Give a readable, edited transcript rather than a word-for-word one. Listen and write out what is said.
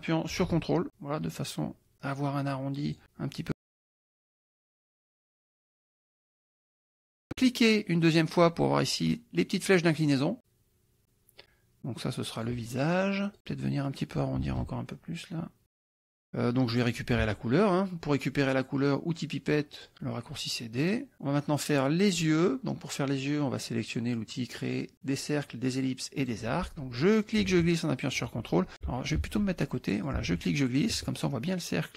appuyant sur CTRL, voilà, de façon à avoir un arrondi un petit peu. Cliquez une deuxième fois pour voir ici les petites flèches d'inclinaison. Donc ça, ce sera le visage. Peut-être venir un petit peu arrondir encore un peu plus là. Donc je vais récupérer la couleur. Hein. Pour récupérer la couleur, outil pipette, le raccourci CD. On va maintenant faire les yeux. Donc pour faire les yeux, on va sélectionner l'outil créer des cercles, des ellipses et des arcs. Donc je clique, je glisse en appuyant sur CTRL. Alors je vais plutôt me mettre à côté. Voilà, je clique, je glisse. Comme ça on voit bien le cercle